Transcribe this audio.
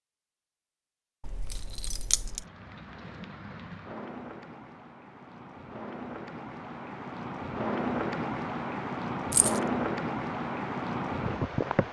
(no speech)